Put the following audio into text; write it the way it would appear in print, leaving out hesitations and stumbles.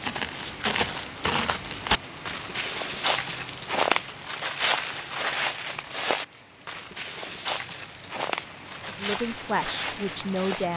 Living flesh which no damage.